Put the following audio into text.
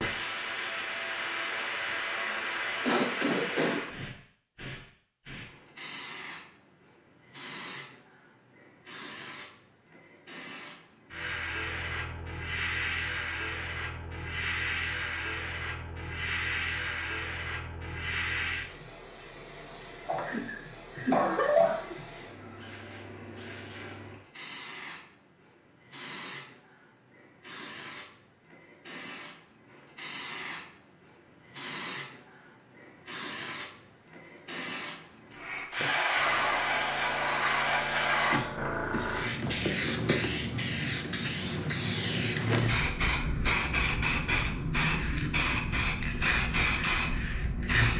(no speech)